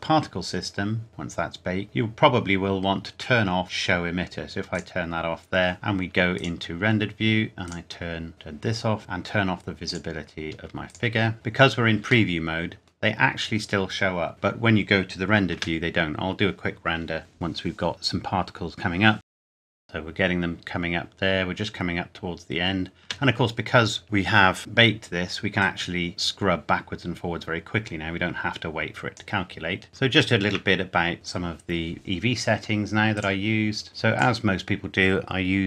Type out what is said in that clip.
particle system, once that's baked, you probably will want to turn off show emitter. So if I turn that off there and we go into rendered view and I turn this off and turn off the visibility of my figure, because we're in preview mode, they actually still show up, but when you go to the rendered view they don't. I'll do a quick render once we've got some particles coming up. So we're getting them coming up there, we're just coming up towards the end. And of course, because we have baked this, we can actually scrub backwards and forwards very quickly now. We don't have to wait for it to calculate. So just a little bit about some of the EV settings now that I used. So as most people do, I use